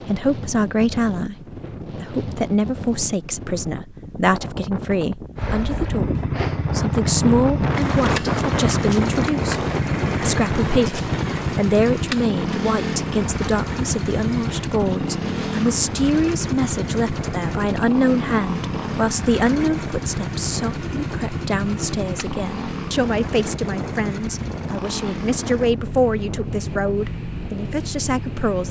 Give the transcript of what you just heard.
And hope was our great ally, the hope that never forsakes a prisoner, that of getting free. Under the door, something small and white had just been introduced, a scrap of paper, and there it remained, white against the darkness of the unwashed boards, a mysterious message left there by an unknown hand, whilst the unknown footsteps softly crept down the stairs again. "Show my face to my friends. I wish you had missed your way before you took this road." Then he fetched a sack of pearls